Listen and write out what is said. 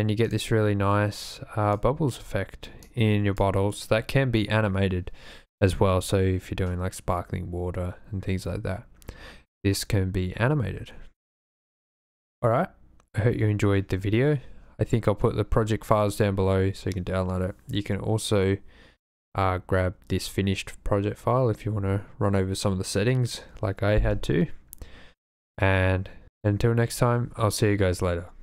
and you get this really nice bubbles effect in your bottles that can be animated as well. So if you're doing like sparkling water and things like that, this can be animated. Alright, I hope you enjoyed the video. I think I'll put the project files down below so you can download it. You can also grab this finished project file if you want to run over some of the settings like I had to. And until next time, I'll see you guys later.